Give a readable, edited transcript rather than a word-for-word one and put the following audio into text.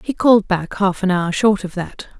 He called back 30 minutes short of that.